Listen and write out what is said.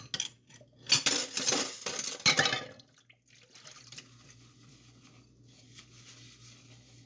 (no speech)